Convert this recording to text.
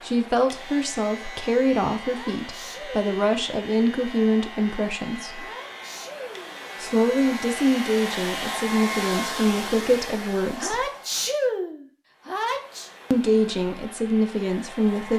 She felt herself carried off her feet by the rush of incoherent impressions. Slowly disengaging its significance from the thicket of words. Engaging its significance from the thicket